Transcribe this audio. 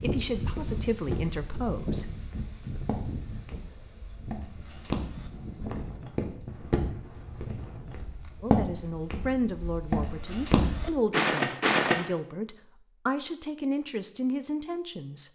if he should positively interpose. Well, that is an old friend of Lord Warburton's, an older friend than Gilbert. I should take an interest in his intentions.